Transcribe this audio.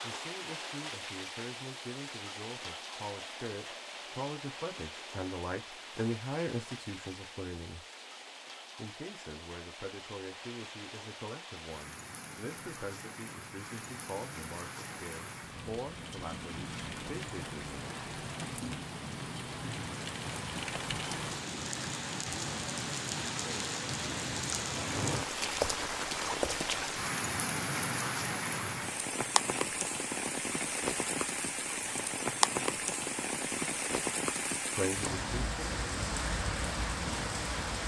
Consider the fruit of the encouragement given to the growth of college spirit, college athletics, and the like, in the higher institutions of learning. In cases where the predatory activity is a collective one, this propensity is frequently called the Marshall Scale, or, lastly, patriotism. Explains the distinction